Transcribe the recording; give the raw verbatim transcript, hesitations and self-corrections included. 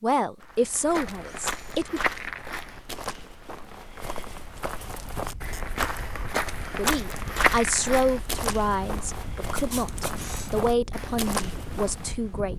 Well, if so was, it would believe. I strove to rise, but could not. The weight upon me was too great.